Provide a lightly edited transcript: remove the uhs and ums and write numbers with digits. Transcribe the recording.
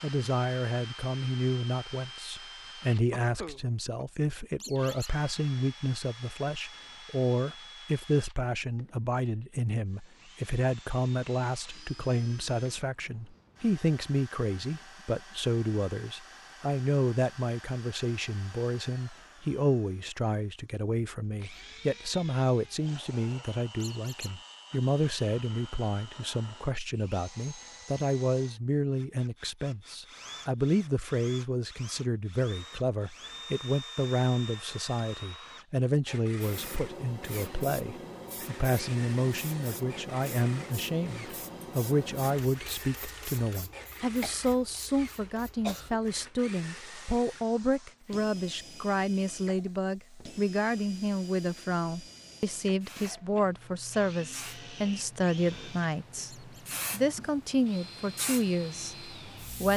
A desire had come he knew not whence, and he asked himself if it were a passing weakness of the flesh, or if this passion abided in him, if it had come at last to claim satisfaction. He thinks me crazy, but so do others. I know that my conversation bores him. He always tries to get away from me, yet somehow it seems to me that I do like him. Your mother said in reply to some question about me that I was merely an expense. I believe the phrase was considered very clever. It went the round of society, and eventually was put into a play, a passing emotion of which I am ashamed, of which I would speak to no one. Have you so soon forgotten your fellow student, Paul Olbrich? Rubbish, cried Miss Ladybug, regarding him with a frown. Received his board for service and studied nights. This continued for 2 years.